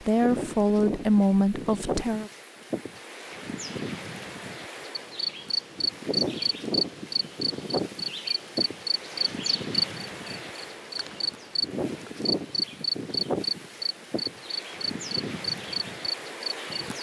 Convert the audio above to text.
There followed a moment of terror.